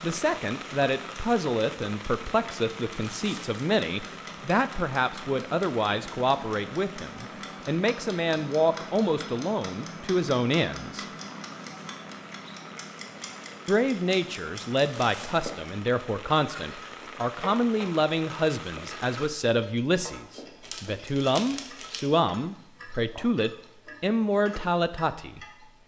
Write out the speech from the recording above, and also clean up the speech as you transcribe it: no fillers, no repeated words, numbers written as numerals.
The second, that it puzzleth and perplexeth the conceits of many, that perhaps would otherwise cooperate with him; and makes a man walk almost alone to his own ends. Brave natures, led by custom, and therefore constant, are commonly loving husbands, as was said of Ulysses, Betulam suam praetulit immortalitati.